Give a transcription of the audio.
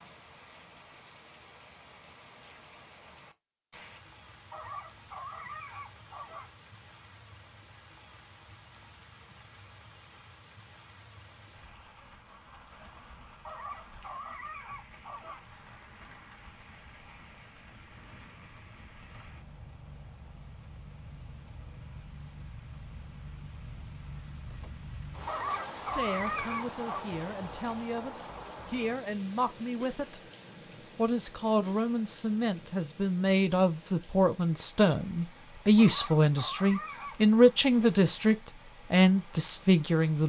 Dare come with her here, and tell me of it? Here, and mock me with it? What is called Roman cement has been made of the Portland stone, a useful industry, enriching the district and disfiguring the